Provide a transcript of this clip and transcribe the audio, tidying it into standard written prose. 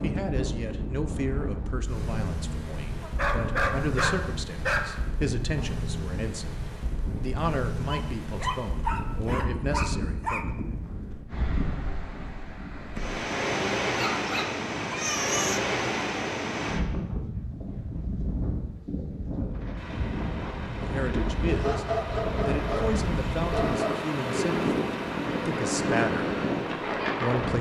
He had as yet no fear of personal violence from Wayne, but under the circumstances, his attentions were an insult. The honor might be postponed, or if necessary, broken. Heritage is that it poisoned the fountains of human sympathy. Think a spatter. One place